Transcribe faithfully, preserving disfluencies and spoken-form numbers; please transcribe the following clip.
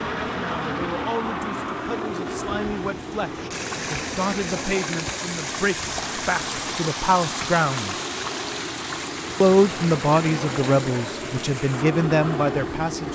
Now they were all reduced to puddles of slimy wet flesh that dotted the pavements from the brakes back to the palace grounds. Flowed from the bodies of the rebels which had been given them by their passage